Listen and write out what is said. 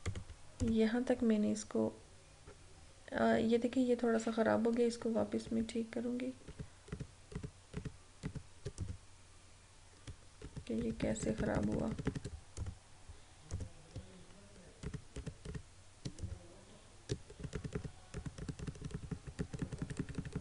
यहाँ तक मैंने इसको ये देखिए ये थोड़ा सा ख़राब हो गया, इसको वापस मैं ठीक करूँगी कि ये कैसे ख़राब हुआ।